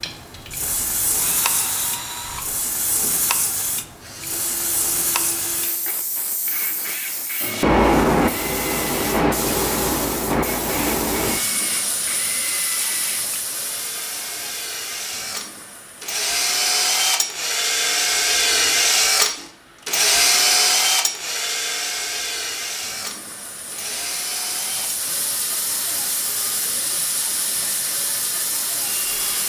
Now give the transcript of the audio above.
(no speech)